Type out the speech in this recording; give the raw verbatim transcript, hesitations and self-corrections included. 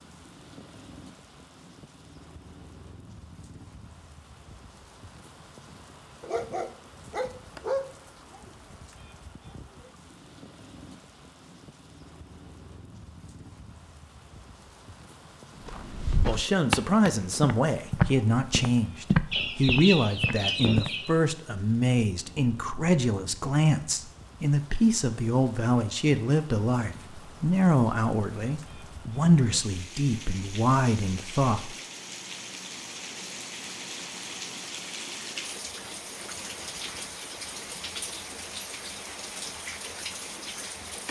While shown surprise in some way, he had not changed. He realized that in the first amazed, incredulous glance. In the peace of the old valley, she had lived a life, narrow outwardly, wondrously deep and wide in thought.